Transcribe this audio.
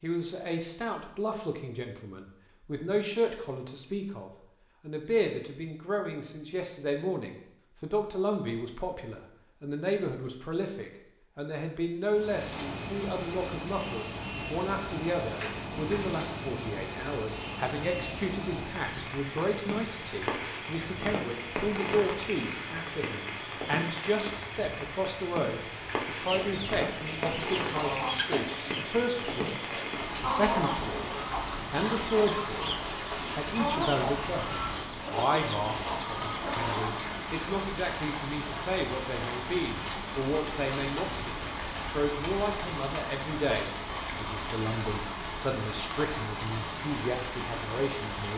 He was a stout, bluff looking gentleman, with no shirt collar to speak of, and a beard that had been growing since yesterday morning; for Dr Lumbey was popular, and the neighbourhood was prolific, and there had been no less than 3 other knock of knuckles, one after the other, within the last 48 hours. Having executed this task with great nicety, Mr. Kenwigs pulled the door to after him, and just stepped across the road to try the effect from the opposite side of the street. The first floor, the second floor, and the third floor had each a very good bell. "Why, Mark," said Mr. Kenwigs, "it's not exactly for me to say what they may be, or what they may not be. Grows more like her mother every day," said Mr. Lumbey, suddenly stricken with an enthusiastic admiration of me.